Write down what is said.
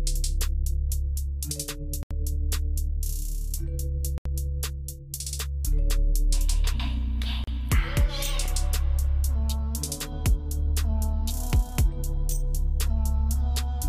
(no speech)